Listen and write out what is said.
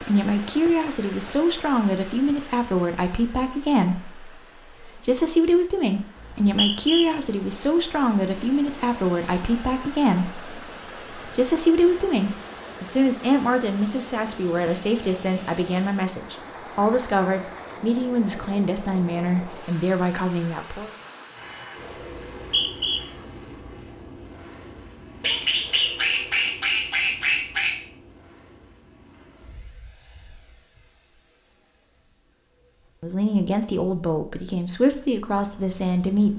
and yet my curiosity was so strong that a few minutes afterward I peeped back again, just to see what he was doing. As soon as Aunt Martha and Mrs. Saxby were at a safe distance, I began my message. All discovered, meeting you in this clandestine manner, and thereby causing that poor... was leaning against the old boat, but he came swiftly across to the sand to meet